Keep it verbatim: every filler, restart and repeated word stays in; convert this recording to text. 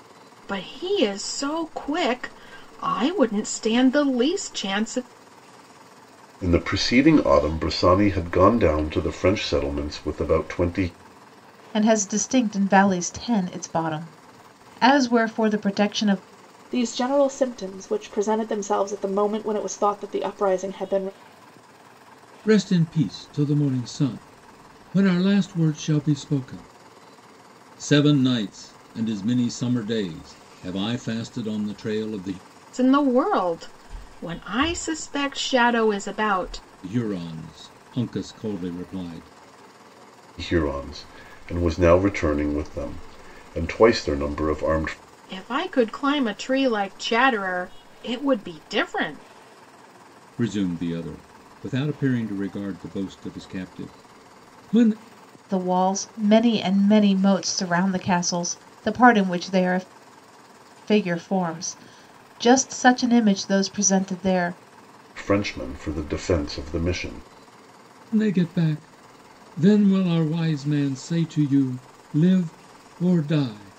But he is so quick, I wouldn't stand the least chance of... In the preceding autumn, Bressani had gone down to the French settlements with about twenty... and has distinct in valleys ten its bottom. As were for the protection of... These general symptoms, which presented themselves at the moment when it was thought that the uprising had been... Rest in peace till the morning sun, when our last words shall be spoken. Seven nights and as many summer days have I fasted on the trail of the... in the world, when I suspect Shadow is about. Hurons, Uncas coldly replied. Hurons, and was now returning with them, and twice their number of armed... If I could climb a tree like Chatterer, it would be different, resumed the other, without appearing to regard the boast of his captive. When... The walls, many and many moats surround the castles, the part in which they are figure forms. Just such an image those presented there. Frenchmen for the defense of the mission. When they get back, then will our wise man say to you, live or die.